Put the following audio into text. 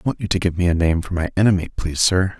want you to give me a name for my enemy, please, sir.